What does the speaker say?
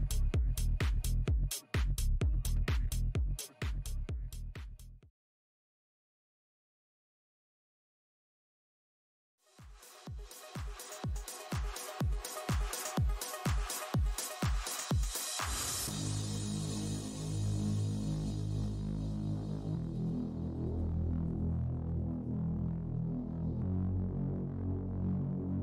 (no speech)